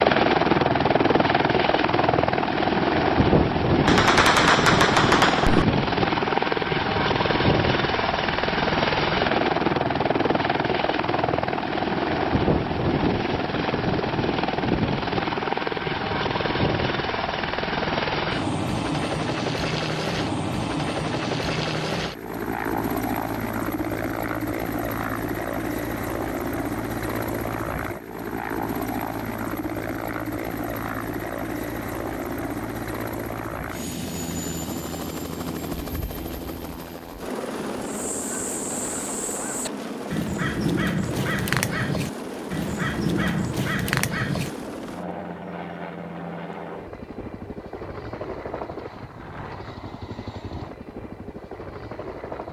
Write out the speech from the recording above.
(no speech)